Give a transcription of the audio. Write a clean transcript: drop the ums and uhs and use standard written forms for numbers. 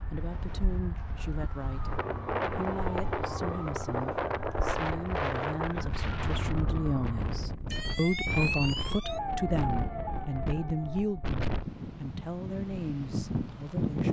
and about to turn Gillette right, he lied Sir Hennison, slain by the hands of Sir Tristram de Liones, rode both on foot to them, and bade them yield them, and tell their names, all that they